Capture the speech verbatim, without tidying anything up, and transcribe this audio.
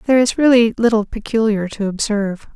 There is really little peculiar to observe.